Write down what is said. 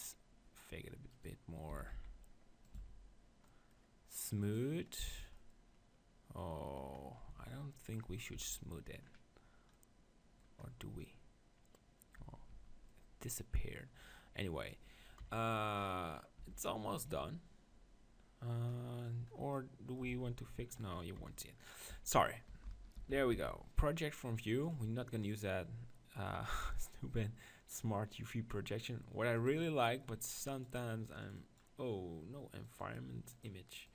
Let's make it a bit more smooth. Oh, I don't think we should smooth it, or do we? Oh, it disappeared. Anyway, it's almost done. Or do we want to fix? No, you won't see it. Sorry. There we go. Project from view. We're not gonna use that stupid smart UV projection. What I really like, but sometimes I'm environment image.